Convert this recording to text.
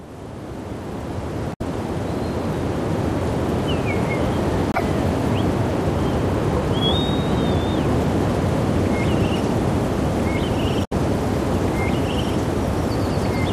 (no speech)